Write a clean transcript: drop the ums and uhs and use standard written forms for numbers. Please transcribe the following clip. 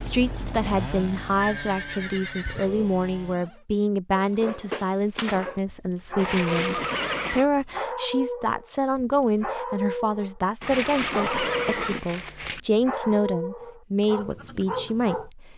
Streets that had been hives of activity since early morning were being abandoned to silence and darkness and the sweeping wind. Kara, she's that set on going, and her father's that set against it. People, Jane Snowdon, made what speed she might.